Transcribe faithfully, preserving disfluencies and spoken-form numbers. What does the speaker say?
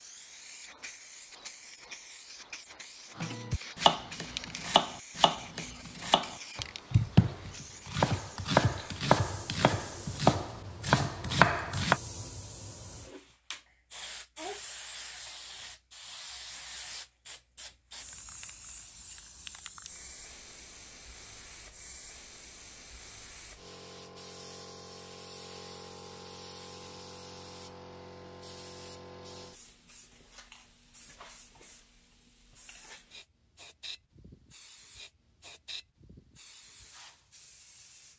(no speech)